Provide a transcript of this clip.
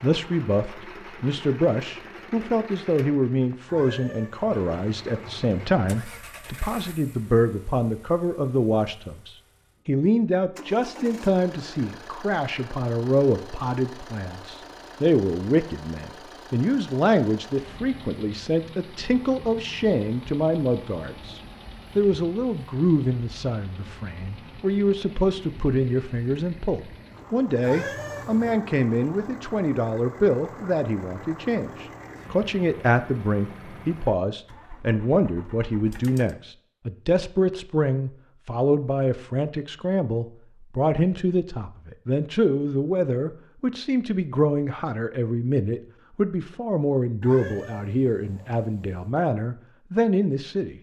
Thus rebuffed, Mr. Brush, who felt as though he were being frozen and cauterized at the same time, deposited the berg upon the cover of the washtubs. He leaned out just in time to see it crash upon a row of potted plants. They were wicked men, and used language that frequently sent a tinkle of shame to my mudguards. There was a little groove in the side of the frame where you were supposed to put in your fingers and pull. One day, a man came in with a $20 bill that he wanted changed. Clutching it at the brink, he paused and wondered what he would do next. A desperate spring, followed by a frantic scramble, brought him to the top of it. Then, too, the weather, which seemed to be growing hotter every minute, would be far more endurable out here in Avondale Manor than in this city.